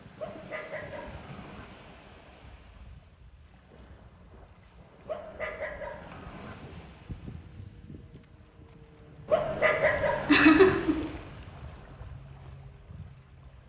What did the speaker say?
(no speech)